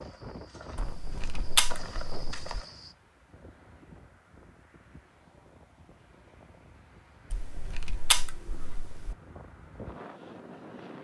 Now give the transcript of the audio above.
(no speech)